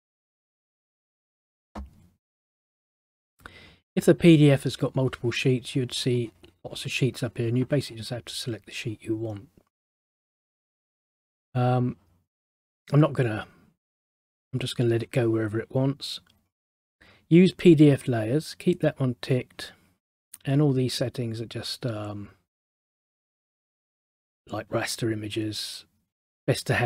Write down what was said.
If the PDF has got multiple sheets, you'd see lots of sheets up here, and you basically just have to select the sheet you want. I'm just going to let it go wherever it wants. Use PDF layers, keep that one ticked, and all these settings are just like raster images. Best to have